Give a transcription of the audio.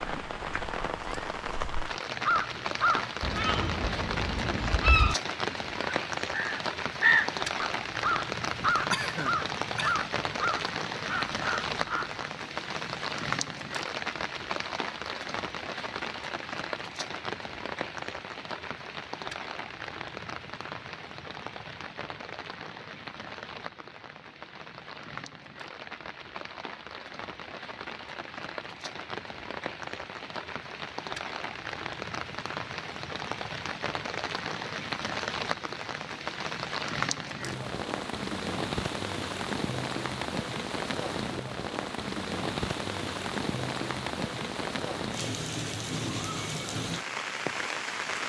(no speech)